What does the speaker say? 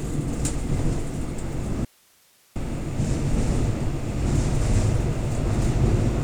(no speech)